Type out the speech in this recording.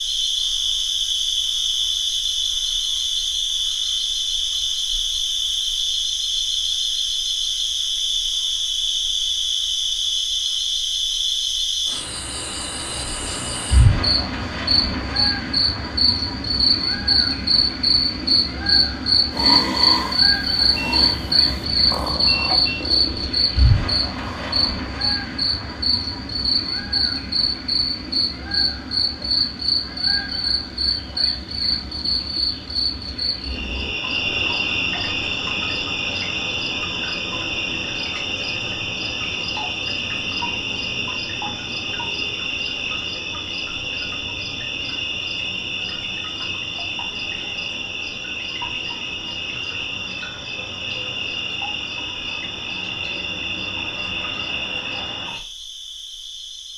(no speech)